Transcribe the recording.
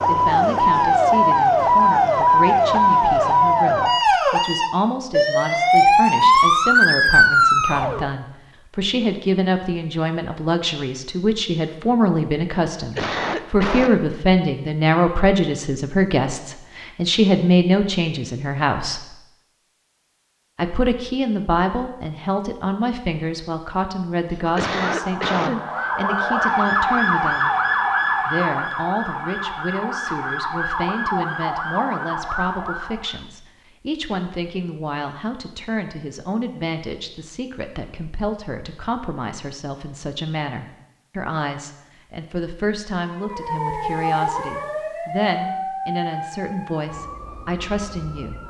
They found the Countess seated in the corner of the great chimney-piece in her room, which was almost as modestly furnished as similar apartments in Carentan, for she had given up the enjoyment of luxuries to which she had formerly been accustomed, for fear of offending the narrow prejudices of her guests, and she had made no changes in her house. I put a key in the Bible and held it on my fingers while Cotton read the Gospel of St. John, and the key did not turn, madame. There, all the rich widow's suitors were fain to invent more or less probable fictions, each one thinking the while how to turn to his own advantage the secret that compelled her to compromise herself in such a manner. Her eyes, and for the first time, looked at him with curiosity. Then, in an uncertain voice, "I trust in you,"